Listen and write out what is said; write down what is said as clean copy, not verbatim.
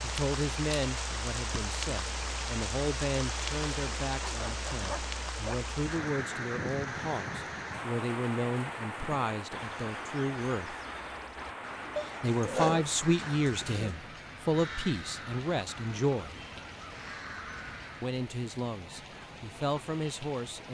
He told his men what had been said, and the whole band turned their backs on camp and went through the woods to their old haunts, where they were known and prized at their true worth. They were 5 sweet years to him, full of peace and rest and joy. Went into his lungs. He fell from his horse